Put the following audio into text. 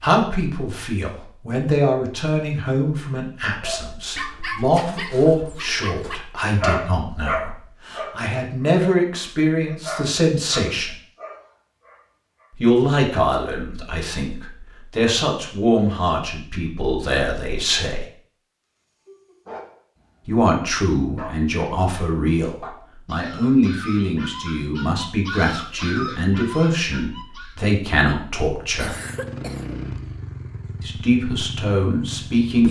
How people feel when they are returning home from an absence, long or short, I did not know. I had never experienced the sensation. You'll like Ireland, I think. They're such warm-hearted people there, they say. You are true and your offer real. My only feelings to you must be gratitude and devotion. They cannot torture. Its deepest tones speaking